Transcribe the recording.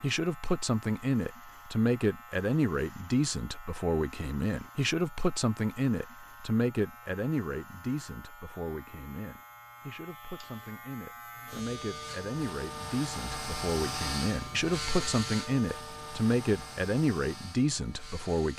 He should have put something in it to make it, at any rate, decent before we came in. He should have put something in it to make it, at any rate, decent before we came in. He should have put something in it to make it, at any rate, decent before we came in. He should have put something in it to make it, at any rate, decent before we